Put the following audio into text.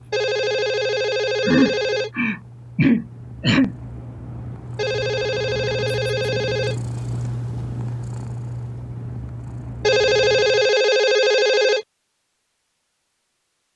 (no speech)